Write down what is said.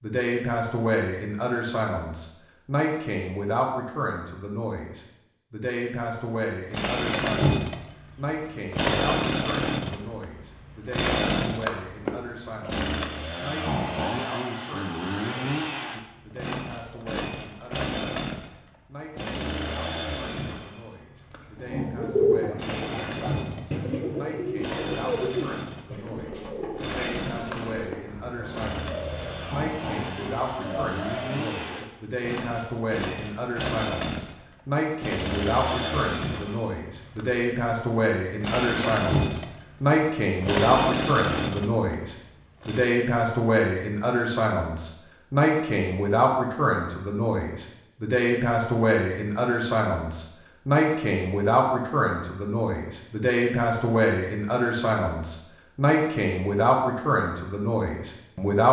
The day passed away in utter silence. Night came without recurrence of the noise. The day passed away in utter silence. Night came without recurrence of the noise. The day passed away in utter silence. Night came without recurrence of the noise. The day passed away in utter silence. Night came without recurrence of the noise. The day passed away in utter silence. Night came without recurrence of the noise. The day passed away in utter silence. Night came without recurrence of the noise. The day passed away in utter silence. Night came without recurrence of the noise. The day passed away in utter silence. Night came without recurrence of the noise. The day passed away in utter silence. Night came without recurrence of the noise. The day passed away in utter silence. Night came without recurrence of the noise. The day passed away in utter silence. Night came without recurrence of the noise.